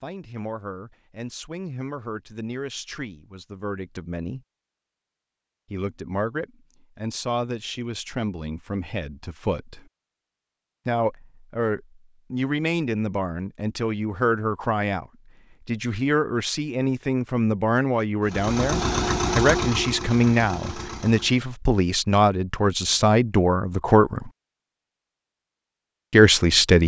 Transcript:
find him or her, and swing him or her to the nearest tree, was the verdict of many. He looked at Margaret, and saw that she was trembling from head to foot. "Now, you remained in the barn until you heard her cry out. Did you hear or see anything from the barn while you were down there?" "I reckon she's coming now," and the chief of police nodded towards the side door of the courtroom. Scarcely steady